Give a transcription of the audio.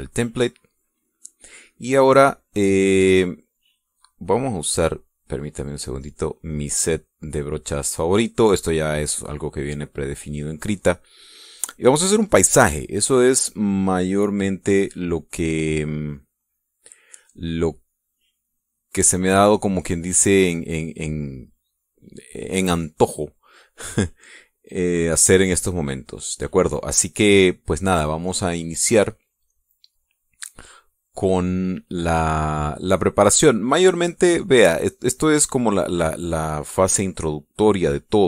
el template. Y ahora vamos a usar, permítame un segundito, mi set de brochas favorito. Esto ya es algo que viene predefinido en Krita. Y vamos a hacer un paisaje. Eso es mayormente lo que se me ha dado, como quien dice, en antojo hacer en estos momentos, ¿de acuerdo? Así que, pues nada, vamos a iniciar con la preparación. Mayormente, vea, esto es como la fase introductoria de todo.